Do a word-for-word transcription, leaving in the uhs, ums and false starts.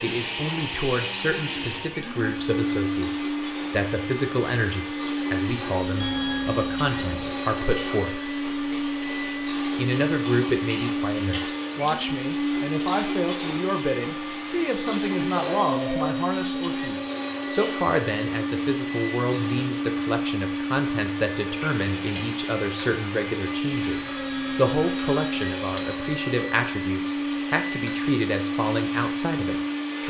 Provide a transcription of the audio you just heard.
is only towards certain specific groups of associates that the physical energies, as we call them, of a content are put forth. In another group it may be quite inert. Watch me, and if I fail to do your bidding, see if something is not wrong with my harness or feet. So far then as the physical world means the collection of contents that determine in each other certain regular changes, the whole collection of our appreciative attributes has to be treated as falling outside of it,